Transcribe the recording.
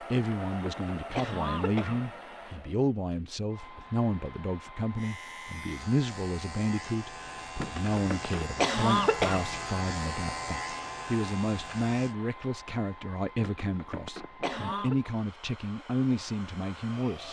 Everyone was going to cut away and leave him, and be all by himself, with no one but the dog for company, and be as miserable as a bandicoot, but no one cared a blank brass farthing about that. He was the most mad, reckless character I ever came across, and any kind of checking only seemed to make him worse.